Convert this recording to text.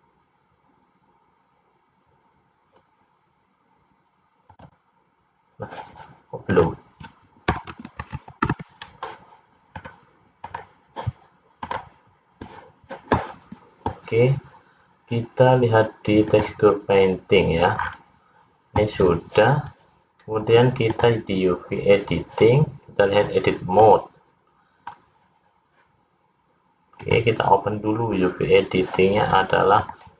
Upload. Oke, kita lihat di tekstur painting ya. Ini sudah. Kemudian kita di UV editing, kita lihat edit mode. Oke, kita open dulu UV editingnya adalah